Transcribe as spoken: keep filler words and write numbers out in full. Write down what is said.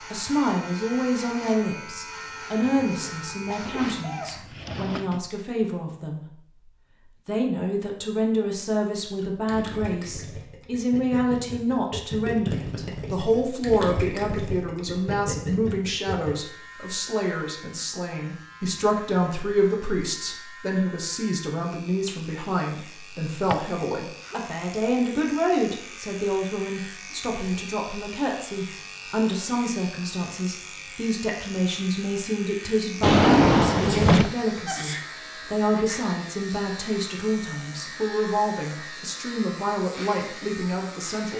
A smile is always on their lips, an earnestness in their countenance when we ask a favour of them. They know that to render a service with a bad grace is in reality not to render it. The whole floor of the amphitheater was a mass of moving shadows, of slayers and slain. He struck down three of the priests, then he was seized around the knees from behind and fell heavily. A fair day and a good road, said the old woman, stopping to drop him a curtsy. Under some circumstances, these declamations may seem dictated by avarice and gentle delicacy. They are besides in bad taste at all times. We're revolving, a stream of violet light leaping out of the central